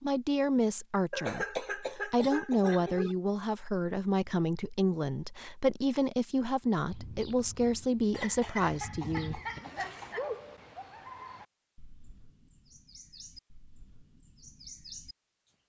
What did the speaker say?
My dear Miss Archer, I don't know whether you will have heard of my coming to England, but even if you have not, it will scarcely be a surprise to you.